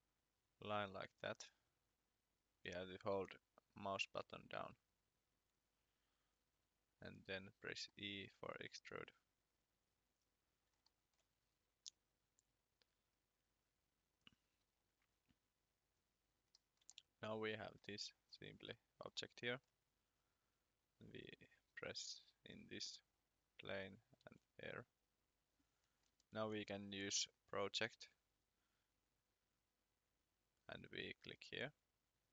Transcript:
line like that. We have to hold mouse button down and then press E for extrude. Now we have this simply object here. We press in this plane and air. Now we can use project and we click here